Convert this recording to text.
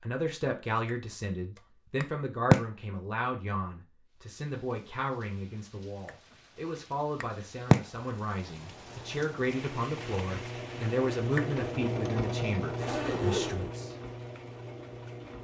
Another step Galliard descended. Then from the guardroom came a loud yawn, to send the boy cowering against the wall. It was followed by the sound of someone rising. A chair grated upon the floor, and there was a movement of feet within the chamber. Mysteries.